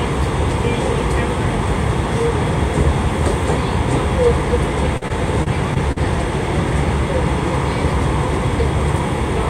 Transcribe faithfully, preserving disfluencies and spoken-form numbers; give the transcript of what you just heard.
(no speech)